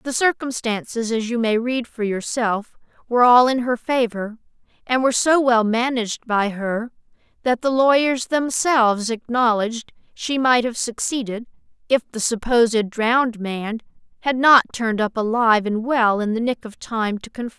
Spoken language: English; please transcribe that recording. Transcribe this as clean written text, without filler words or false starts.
The circumstances, as you may read for yourself, were all in her favor, and were so well managed by her that the lawyers themselves acknowledged she might have succeeded if the supposed drowned man had not turned up alive and well in the nick of time to confirm